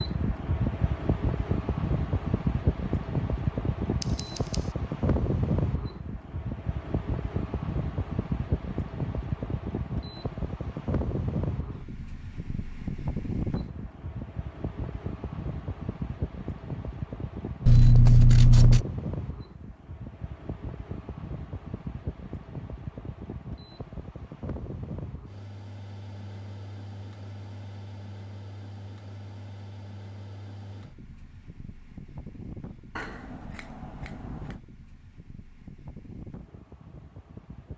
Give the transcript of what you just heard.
(no speech)